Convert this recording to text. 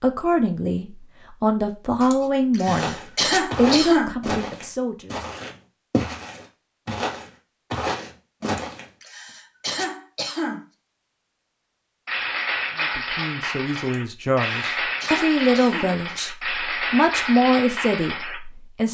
Accordingly, on the following morning, a little company of soldiers became so easily as jars. Every little village, much more a city, and